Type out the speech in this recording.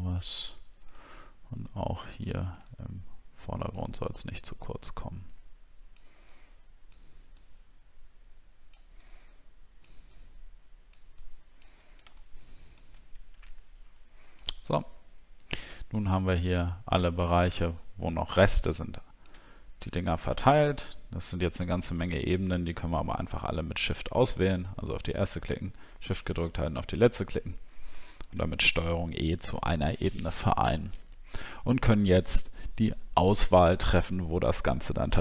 was. Und auch hier im Vordergrund soll es nicht zu kurz kommen. So, nun haben wir hier alle Bereiche, wo noch Reste sind, die Dinger verteilt. Das sind jetzt eine ganze Menge Ebenen, die können wir aber einfach alle mit Shift auswählen. Also auf die erste klicken, Shift gedrückt halten, auf die letzte klicken und dann mit STRG E zu einer Ebene vereinen. Und können jetzt die Auswahl treffen, wo das Ganze dann